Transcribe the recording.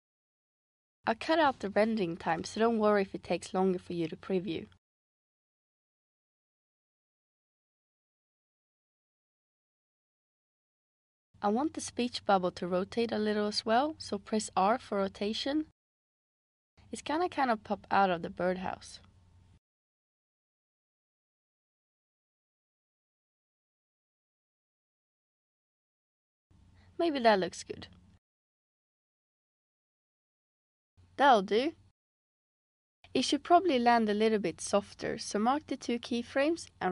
I cut out the rendering time, so don't worry if it takes longer for you to preview. I want the speech bubble to rotate a little as well, so press R for rotation. It's gonna kind of pop out of the birdhouse. Maybe that looks good. That'll do. It should probably land a little bit softer, so mark the 2 keyframes and